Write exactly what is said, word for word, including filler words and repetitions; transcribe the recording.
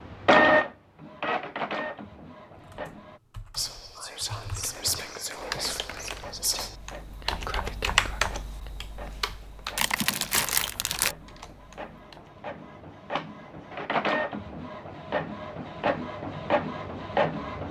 (no speech)